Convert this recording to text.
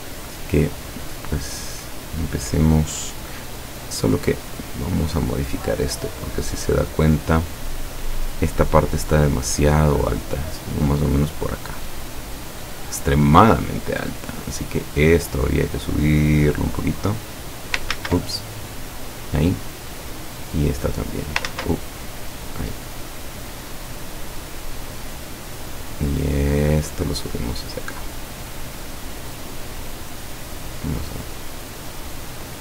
que pues empecemos, solo que vamos a modificar esto, porque si se da cuenta esta parte está demasiado alta, más o menos por acá, extremadamente alta, así que esto habría que subirlo un poquito. Ups, ahí, y esta también, ahí, y esto lo subimos hacia acá.